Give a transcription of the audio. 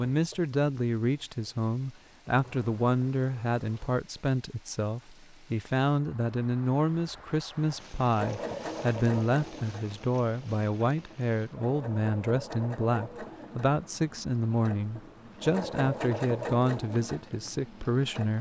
When Mr. Dudley reached his home, after the wonder had in part spent itself, he found that an enormous Christmas pie had been left at his door by a white haired old man dressed in black, about 6 in the morning, just after he had gone to visit his sick parishioner.